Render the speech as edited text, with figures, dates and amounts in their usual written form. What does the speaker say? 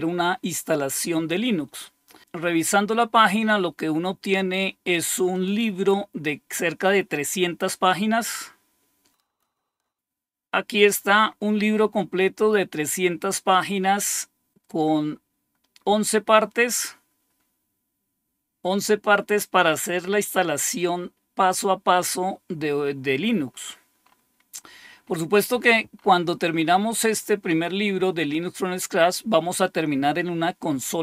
una instalación de Linux. Revisando la página, lo que uno obtiene es un libro de cerca de 300 páginas. Aquí está un libro completo de 300 páginas con 11 partes. 11 partes para hacer la instalación paso a paso de Linux. Por supuesto que cuando terminamos este primer libro de Linux from Scratch, vamos a terminar en una consola